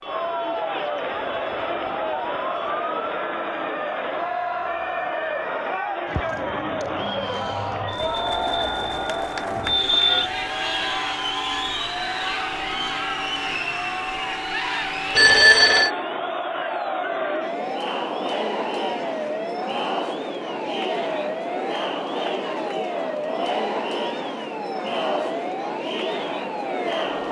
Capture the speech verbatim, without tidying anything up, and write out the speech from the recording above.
(no speech)